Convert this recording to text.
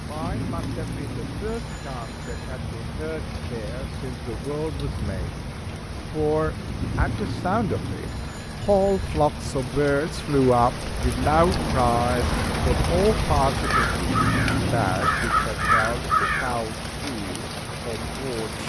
Mine must have been the first chant that had been heard there since the world was made. For at the sound of it, whole flocks of birds flew up with loud cries from all parts of the sea, that which had held the cow's food on board